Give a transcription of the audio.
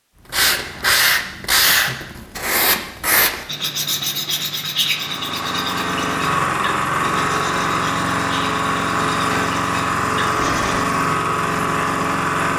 (no speech)